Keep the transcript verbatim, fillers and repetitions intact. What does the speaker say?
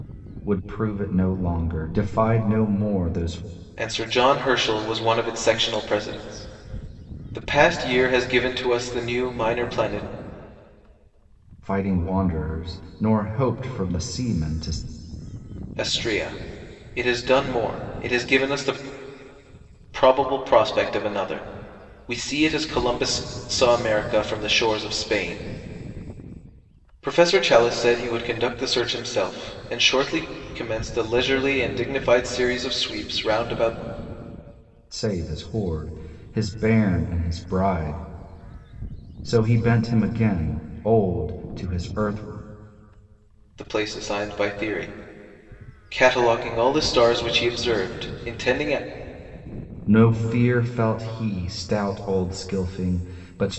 would prove it no longer, defied no more those... And Sir John Herschel was one of its sectional presidents. The past year has given to us the new minor planet, fighting wanderers, nor hoped from the seamen to... Astrea. It has done more. It has given us the probable prospect of another. We see it as Columbus saw America from the shores of Spain. Professor Challis said he would conduct the search himself, and shortly commenced a leisurely and dignified series of sweeps round about... save his hoard, his bairn and his bride. So he bent him again, old, to his earth... the place assigned by theory, cataloguing all the stars which he observed, intending at... No fear felt he, stout old Skilfing, but